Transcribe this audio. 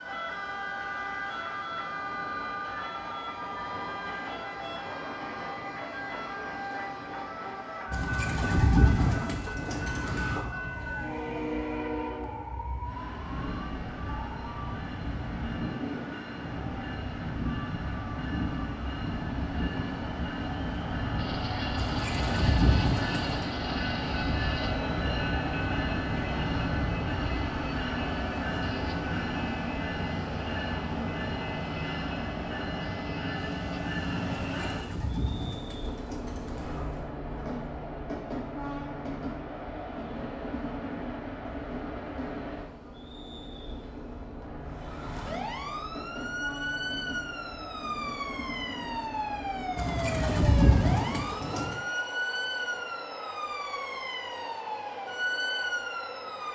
(no speech)